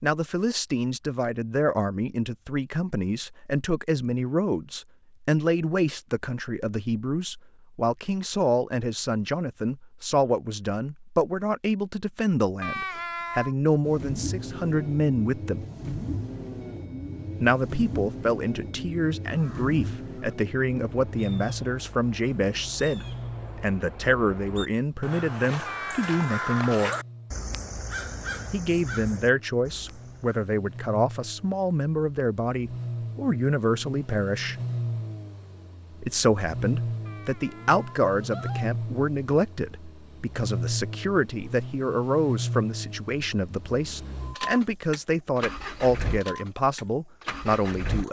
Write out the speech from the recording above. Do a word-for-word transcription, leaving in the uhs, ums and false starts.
Now the Philistines divided their army into three companies, and took as many roads, and laid waste the country of the Hebrews, while King Saul and his son Jonathan saw what was done, but were not able to defend the land, having no more than six hundred men with them. Now the people fell into tears and grief at the hearing of what the ambassadors from Jabesh said, and the terror they were in permitted them to do nothing more. He gave them their choice, whether they would cut off a small member of their body or universally perish. It so happened that the outguards of the camp were neglected, because of the security that here arose from the situation of the place, and because they thought it altogether impossible, not only to